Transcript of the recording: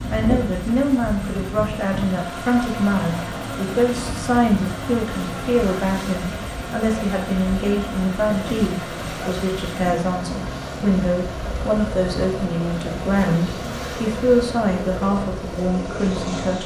I know that no man could have rushed out in that frantic manner, with those signs of puritan fear about him, unless he had been engaged in the bad deed, was Richard Hare's answer. Window, one of those opening into the ground, he threw aside the half of the warm crimson curtain